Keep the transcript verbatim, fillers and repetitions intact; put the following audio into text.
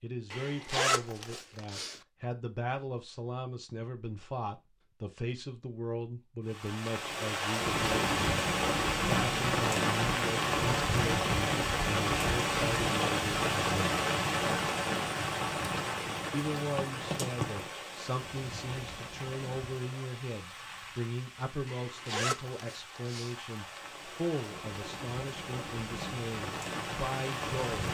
it is very probable that, that had the Battle of Salamis never been fought, the face of the world would have been much as we even while you stand there, something seems to turn over in your head, bringing uppermost the mental exclamation full of astonishment and dismay. By Jove!